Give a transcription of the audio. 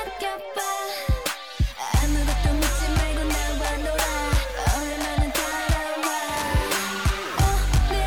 (no speech)